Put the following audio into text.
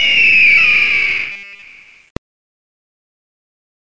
(no speech)